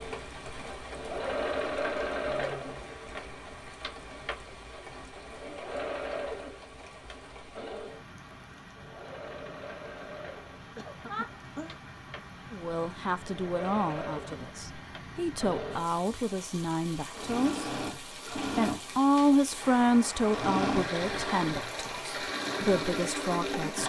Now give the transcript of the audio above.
We'll have to do it all after this. He toed out with his 9 back toes, and all his friends toed out with their 10 back toes. The biggest frog had